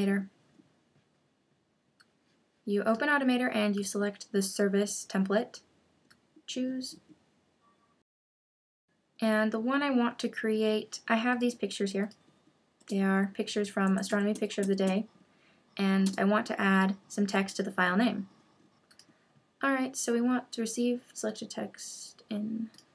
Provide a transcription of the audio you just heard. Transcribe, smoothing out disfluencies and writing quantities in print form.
You open Automator and you select the service template. Choose. And the one I want to create, I have these pictures here. They are pictures from Astronomy Picture of the Day. And I want to add some text to the file name. Alright, so we want to receive selected text in